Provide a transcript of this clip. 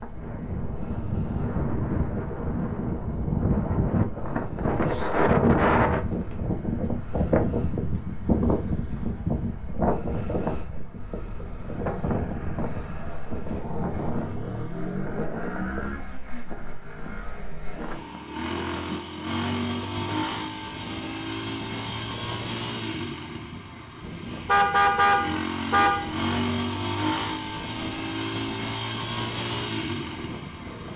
(no speech)